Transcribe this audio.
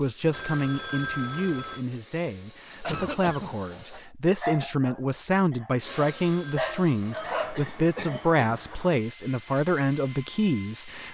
was just coming into use in his day, but the clavichord. This instrument was sounded by striking the strings with bits of brass placed in the farther end of the keys,